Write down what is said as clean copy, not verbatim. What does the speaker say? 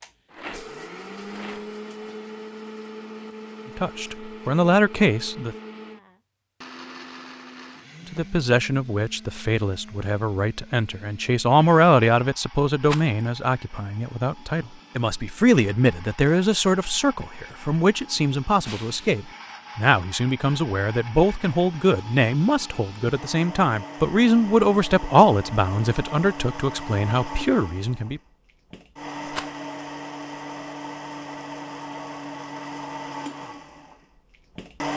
touched, for in the latter case, to the possession of which the fatalist would have a right to enter and chase all morality out of its supposed domain as occupying it without title. It must be freely admitted that there is a sort of circle here, from which it seems impossible to escape. Now he soon becomes aware that both can hold good, nay, must hold good at the same time, but reason would overstep all its bounds if it undertook to explain how pure reason can be.